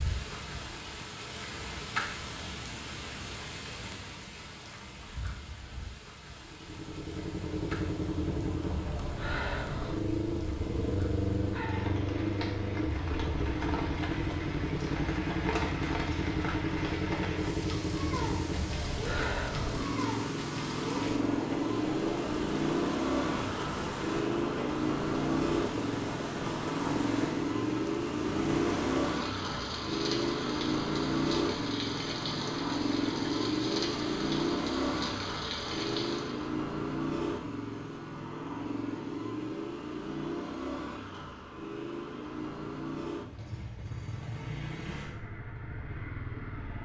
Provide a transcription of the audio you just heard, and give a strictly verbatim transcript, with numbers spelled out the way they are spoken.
(no speech)